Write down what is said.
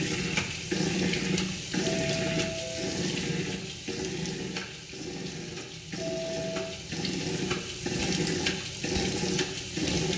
(no speech)